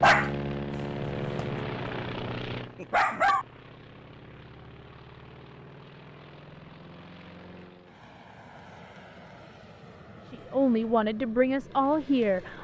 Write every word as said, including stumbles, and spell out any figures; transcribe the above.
She only wanted to bring us all here.